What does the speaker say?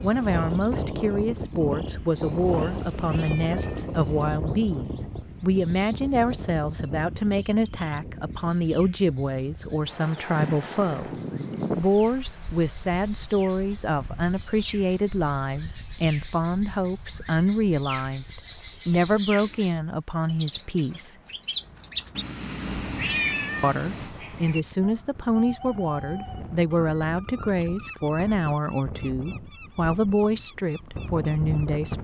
One of our most curious sports was a war upon the nests of wild bees. We imagined ourselves about to make an attack upon the Ojibways or some tribal foe. Bores with sad stories of unappreciated lives and fond hopes unrealized never broke in upon his peace. And as soon as the ponies were watered, they were allowed to graze for an hour or two while the boys stripped for their noonday sport.